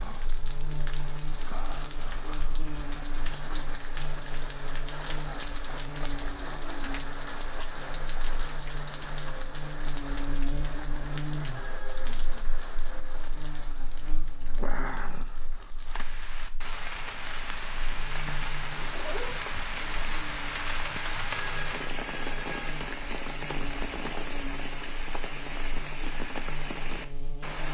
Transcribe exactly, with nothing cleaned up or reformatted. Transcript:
(no speech)